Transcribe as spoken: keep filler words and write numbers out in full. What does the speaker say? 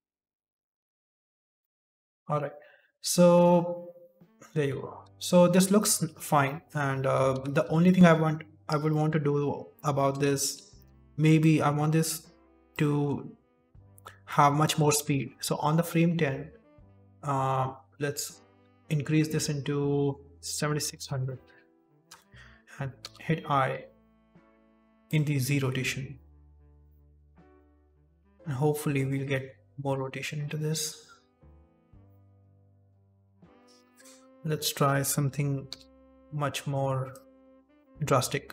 All right. So there you go. So this looks fine, and uh, the only thing I want I would want to do about this, maybe I want this to have much more speed. So on the frame ten, uh, let's increase this into seventy-six hundred and hit I in the Z rotation, and hopefully we'll get more rotation into this. Let's try something much more drastic.